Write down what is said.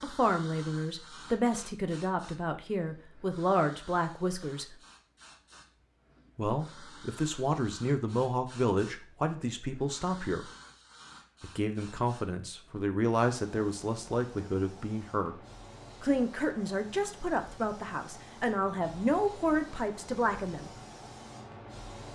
Farm laborers, the best he could adopt about here, with large black whiskers. Well, if this water is near the Mohawk village, why did these people stop here? It gave them confidence, for they realized that there was less likelihood of being hurt. Clean curtains are just put up throughout the house, and I'll have no horrid pipes to blacken them.